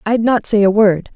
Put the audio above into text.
I'd not say a word.